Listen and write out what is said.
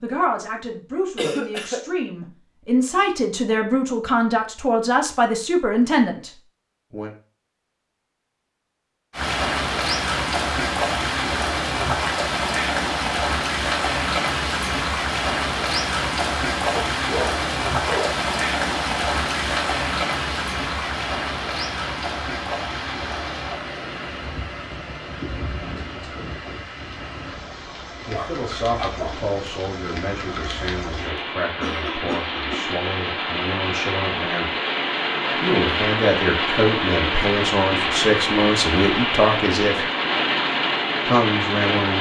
The girls acted brutally in the extreme, incited to their brutal conduct towards us by the superintendent. What? The philosophical tall soldier measured the sandwich of cracker and pork and swallowed it and shit on it, man. You would have had that there coat and them pants on for 6 months, and yet you talk as if tongues ran on